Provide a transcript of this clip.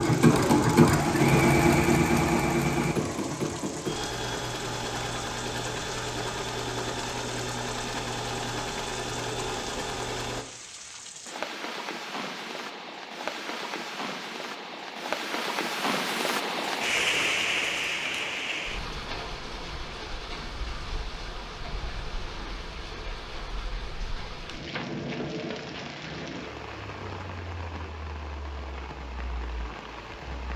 (no speech)